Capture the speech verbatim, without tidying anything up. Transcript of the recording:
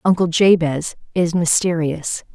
Uncle Jabez is mysterious.